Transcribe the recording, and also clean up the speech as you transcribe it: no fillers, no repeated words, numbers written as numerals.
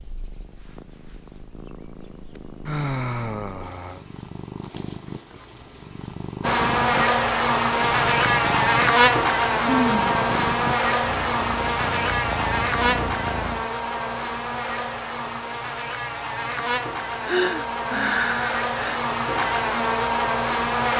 (no speech)